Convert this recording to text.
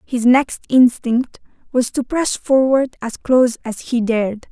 His next instinct was to press forward as close as he dared.